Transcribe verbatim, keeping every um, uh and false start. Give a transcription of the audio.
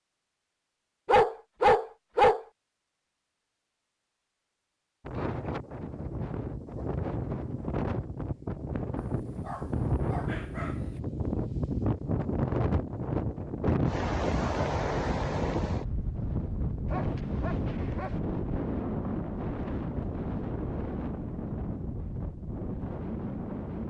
(no speech)